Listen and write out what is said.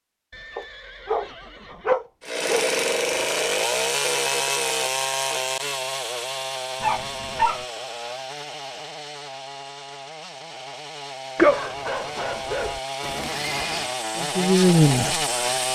Go!